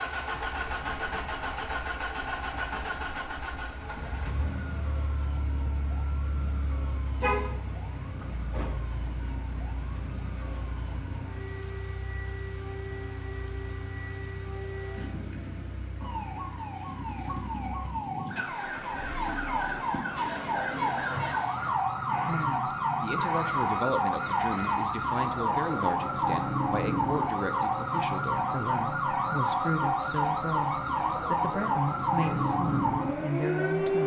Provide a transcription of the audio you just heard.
The intellectual development of the Germans is defined to a very large extent by a court-directed officialdom. Below was Brutus so wrong that the Bretons made a song in their own tongue.